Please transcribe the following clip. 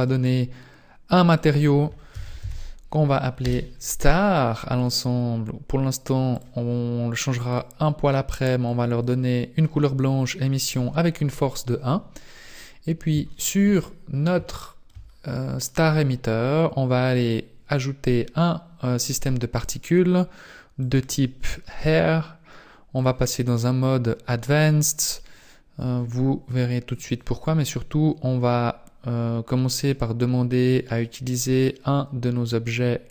va donner un matériau qu'on va appeler star à l'ensemble. Pour l'instant, on le changera un poil après, mais on va leur donner une couleur blanche émission avec une force de 1. Et puis sur notre star emitter, on va aller ajouter un système de particules de type hair. On va passer dans un mode advanced. Vous verrez tout de suite pourquoi, mais surtout on va commencer par demander à utiliser un de nos objets